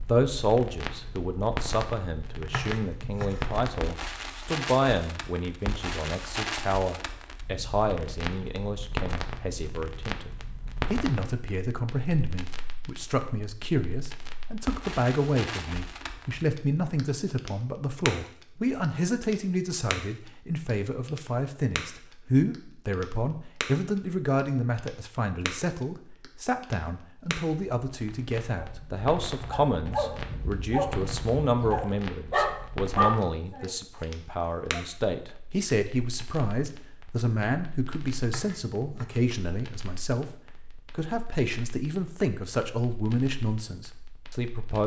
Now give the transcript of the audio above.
Those soldiers who would not suffer him to assume the kingly title stood by him when he ventured on acts of power as high as any English king has ever attempted. He did not appear to comprehend me, which struck me as curious, and took the bag away from me, which left me nothing to sit upon but the floor. We unhesitatingly decided in favour of the 5 thinnest, who, thereupon, evidently regarding the matter as finally settled, sat down and told the other 2 to get out. The House of Commons, reduced to a small number of members, was nominally the supreme power in the state. He said he was surprised that a man who could be so sensible occasionally as myself could have patience to even think of such old womanish nonsense. He proposed